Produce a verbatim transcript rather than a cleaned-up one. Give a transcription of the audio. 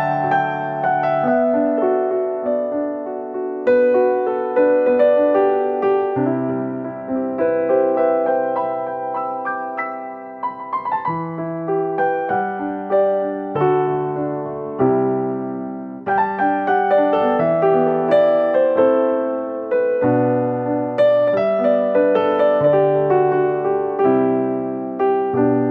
(no speech)